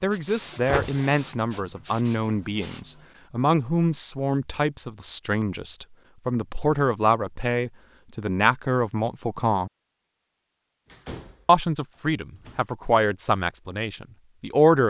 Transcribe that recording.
There exist there immense numbers of unknown beings, among whom swarm types of the strangest, from the porter of La Râpée to the knacker of Montfaucon. The precautions of freedom have required some explanation. The order